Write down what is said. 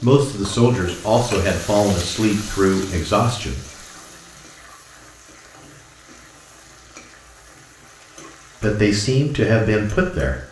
Most of the soldiers also had fallen asleep through exhaustion. But they seemed to have been put there